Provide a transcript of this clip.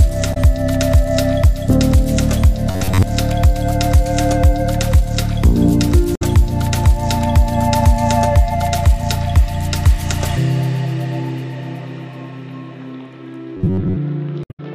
(no speech)